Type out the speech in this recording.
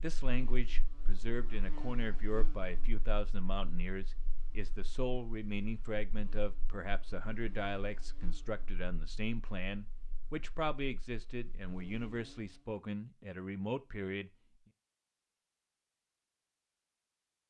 This language, preserved in a corner of Europe by a few thousand mountaineers, is the sole remaining fragment of perhaps 100 dialects constructed on the same plan, which probably existed and were universally spoken at a remote period